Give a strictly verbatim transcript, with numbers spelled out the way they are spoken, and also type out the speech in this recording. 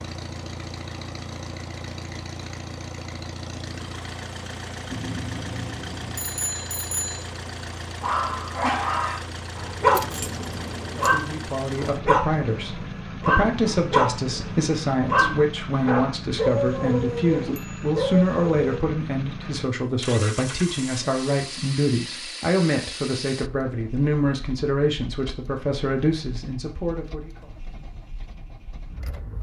Equality of proprietors. The practice of justice is a science which, when once discovered and diffused, will sooner or later put an end to social disorder by teaching us our rights and duties. I omit, for the sake of brevity, the numerous considerations which the professor adduces in support of what he calls